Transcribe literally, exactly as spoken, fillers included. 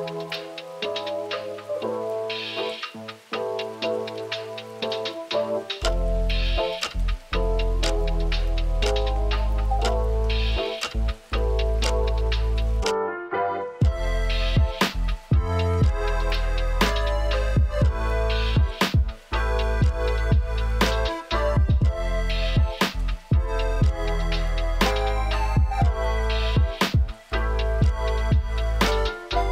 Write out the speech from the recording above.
(no speech)